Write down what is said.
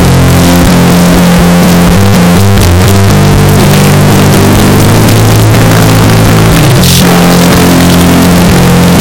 (no speech)